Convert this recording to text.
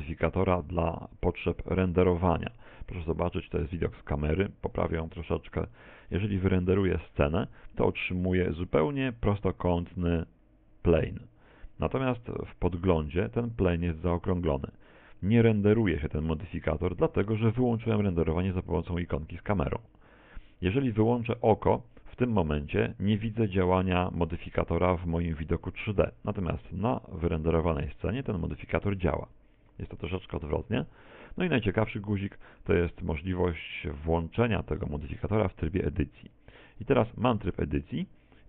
modyfikatora dla potrzeb renderowania. Proszę zobaczyć, to jest widok z kamery, poprawię ją troszeczkę. Jeżeli wyrenderuję scenę, to otrzymuję zupełnie prostokątny plane. Natomiast w podglądzie ten plane jest zaokrąglony. Nie renderuje się ten modyfikator, dlatego że wyłączyłem renderowanie za pomocą ikonki z kamerą. Jeżeli wyłączę oko, w tym momencie nie widzę działania modyfikatora w moim widoku 3D. Natomiast na wyrenderowanej scenie ten modyfikator działa. Jest to troszeczkę odwrotnie. No i najciekawszy guzik to jest możliwość włączenia tego modyfikatora w trybie edycji. I teraz mam tryb edycji